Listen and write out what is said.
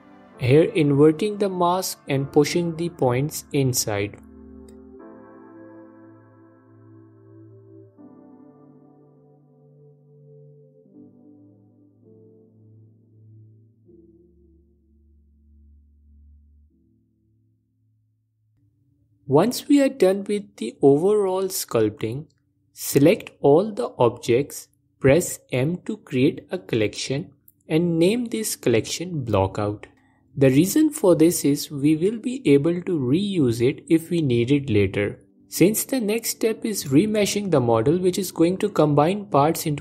Here inverting the mask and pushing the points inside. Once we are done with the overall sculpting, select all the objects, press M to create a collection and name this collection Blockout. The reason for this is we will be able to reuse it if we need it later. Since the next step is remeshing the model, which is going to combine parts into